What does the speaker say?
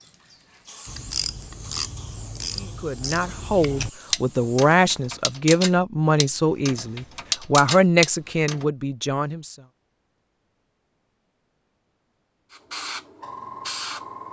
He could not hold with the rashness of giving up money so easily, while her next of kin would be John himself.